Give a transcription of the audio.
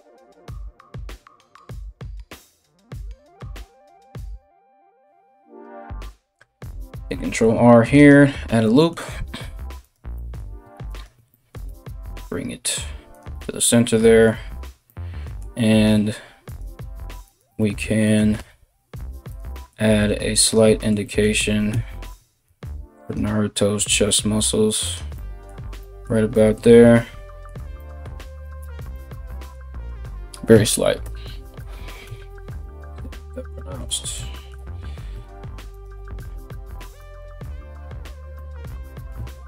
Hit Control R here, add a loop. Bring it to the center there. And we can add a slight indication for Naruto's chest muscles right about there. Very slight. Pronounced.